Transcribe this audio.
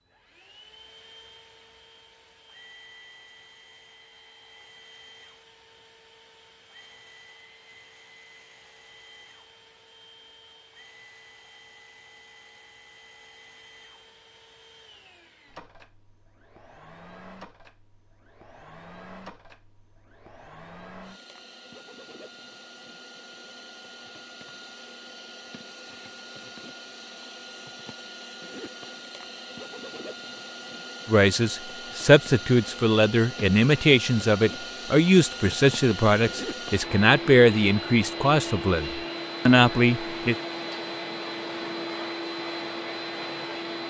Rises, substitutes for leather, and imitations of it are used for such of the products as cannot bear the increased cost of leather. Monopoly